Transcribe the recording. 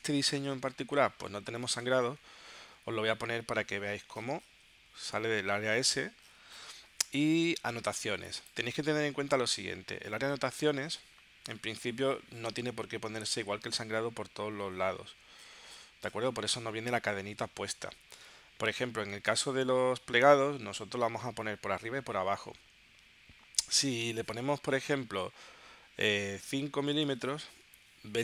este diseño en particular pues no tenemos sangrado, os lo voy a poner para que veáis cómo sale del área S. Y anotaciones. Tenéis que tener en cuenta lo siguiente: el área de anotaciones en principio no tiene por qué ponerse igual que el sangrado por todos los lados, ¿de acuerdo? Por eso no viene la cadenita puesta. Por ejemplo, en el caso de los plegados, nosotros lo vamos a poner por arriba y por abajo. Si le ponemos, por ejemplo, 5 milímetros,